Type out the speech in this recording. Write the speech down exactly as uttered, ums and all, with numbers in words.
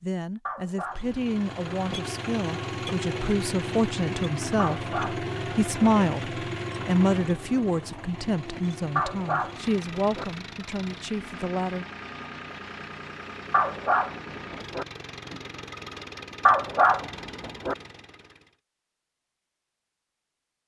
Then, as if pitying a want of skill which had proved so fortunate to himself, he smiled and muttered a few words of contempt in his own tongue. "She is welcome," returned the chief of the latter.